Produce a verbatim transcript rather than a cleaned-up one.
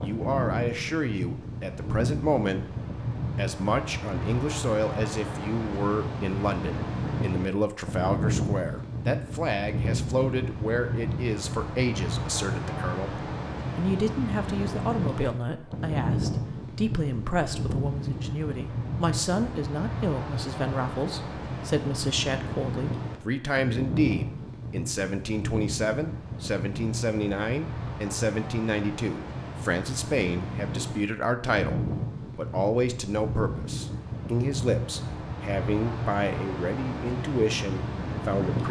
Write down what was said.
You are, I assure you, at the present moment, as much on English soil as if you were in London, in the middle of Trafalgar Square. That flag has floated where it is for ages, asserted the colonel. And you didn't have to use the automobile nut? I asked, deeply impressed with the woman's ingenuity. My son is not ill, Missus Van Raffles, said Missus Shedd coldly. Three times indeed, in seventeen twenty-seven, seventeen seventy-nine, and seventeen ninety-two. France and Spain have disputed our title, but always to no purpose. Licking his lips, having by a ready intuition found a